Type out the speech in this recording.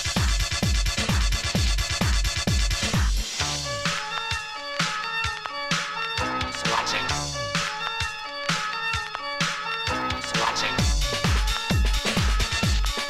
(no speech)